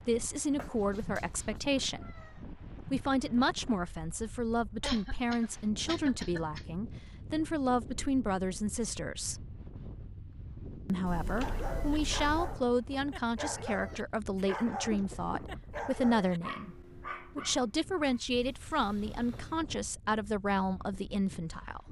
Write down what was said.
This is in accord with our expectation. We find it much more offensive for love between parents and children to be lacking than for love between brothers and sisters. However, when we shall clothe the unconscious character of the latent dream thought with another name, which shall differentiate it from the unconscious out of the realm of the infantile.